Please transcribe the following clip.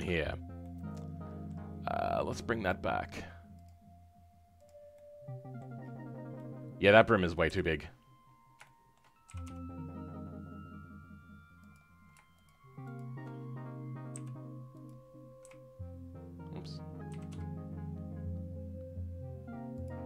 here. Let's bring that back. Yeah, that brim is way too big.